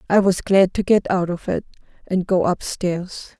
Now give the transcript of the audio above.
I was glad to get out of it and go upstairs.